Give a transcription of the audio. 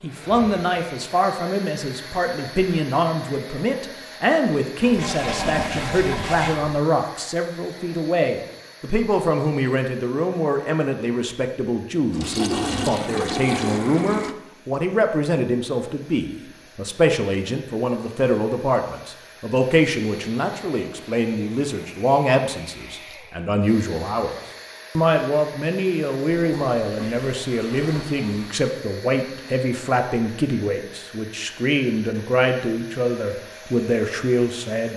He flung the knife as far from him as his partly pinioned arms would permit, and with keen satisfaction heard it clatter on the rocks several feet away. The people from whom he rented the room were eminently respectable Jews who thought their occasional roomer what he represented himself to be, a special agent for one of the federal departments, a vocation which naturally explained the lizard's long absences and unusual hours. You might walk many a weary mile and never see a living thing except the white, heavy-flapping kittiwakes, which screamed and cried to each other with their shrill, sad